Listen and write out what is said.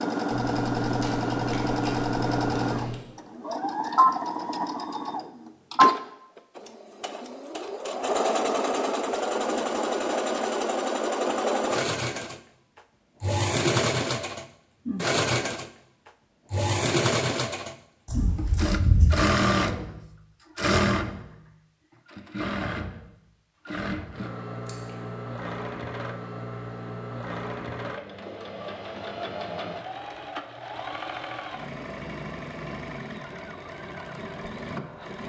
(no speech)